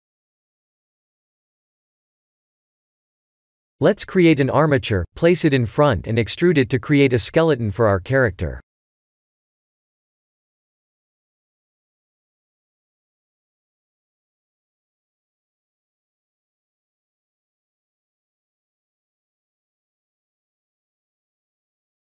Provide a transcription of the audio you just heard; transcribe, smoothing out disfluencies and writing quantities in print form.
Let's create an armature, place it in front and extrude it to create a skeleton for our character.